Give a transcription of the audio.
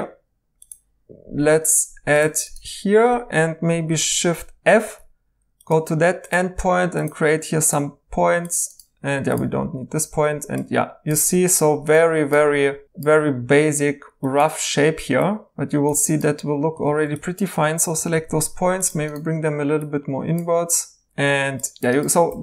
let's add here and maybe Shift F, go to that endpoint and create here some points. And yeah, we don't need this point. And yeah, you see, so very, very, very basic rough shape here, but you will see that will look already pretty fine. So select those points, maybe bring them a little bit more inwards. And yeah, so